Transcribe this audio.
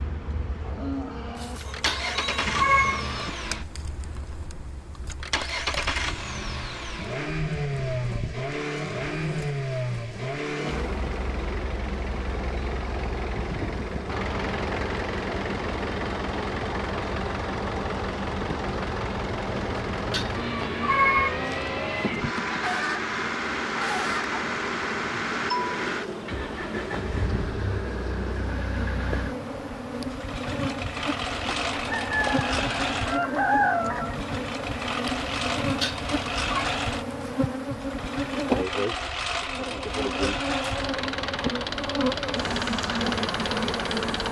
(no speech)